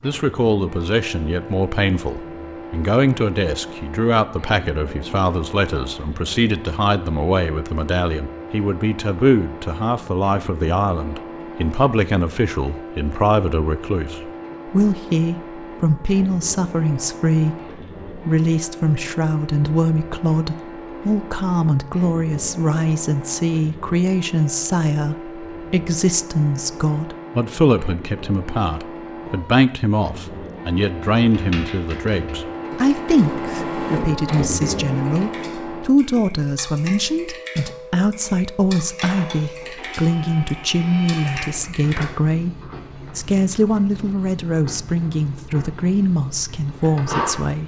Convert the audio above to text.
This recalled a possession yet more painful, and going to a desk he drew out the packet of his father's letters and proceeded to hide them away with the medallion. He would be tabooed to half the life of the island, in public and official, in private a recluse. Will he, from penal sufferings free, released from shroud and wormy clod, all calm and glorious rise and see creation's sire, existence God? But Philip had kept him apart, had banked him off, and yet drained him to the dregs. I think, repeated Mrs. General, 2 daughters were mentioned, and outside all is ivy, clinging to chimney lattice gable grey. Scarcely one little red rose springing through the green moss can force its way.